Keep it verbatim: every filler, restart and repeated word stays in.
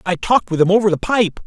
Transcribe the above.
I talked with him over the pipe.